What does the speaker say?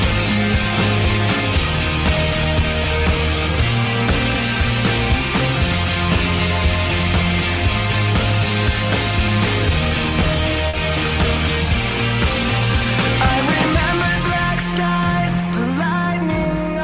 (no speech)